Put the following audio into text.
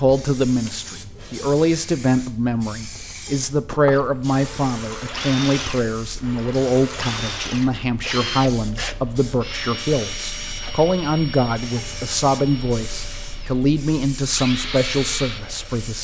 called to the ministry. The earliest event of memory is the prayer of my father at family prayers in the little old cottage in the Hampshire Highlands of the Berkshire Hills, calling on God with a sobbing voice to lead me into some special service for the